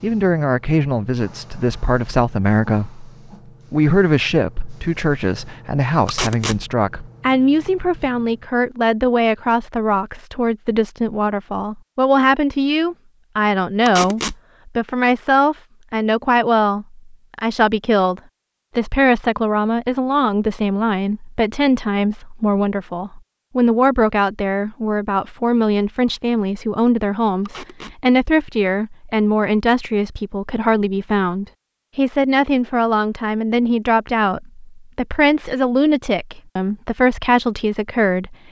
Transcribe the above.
Even during our occasional visits to this part of South America, we heard of a ship, 2 churches, and a house having been struck. And musing profoundly, Kurt led the way across the rocks towards the distant waterfall. What will happen to you? I don't know. But for myself, I know quite well. I shall be killed. This paracyclorama is along the same line, but 10 times more wonderful. When the war broke out, there were about 4 million French families who owned their homes, and the thriftier and more industrious people could hardly be found. He said nothing for a long time, and then he dropped out. The prince is a lunatic. The first casualties occurred,